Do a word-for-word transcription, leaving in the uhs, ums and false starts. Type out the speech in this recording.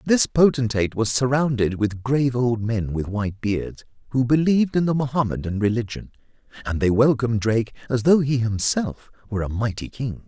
This potentate was surrounded with grave old men with white beards who believed in the Mohammedan religion, and they welcomed Drake as though he himself were a mighty king.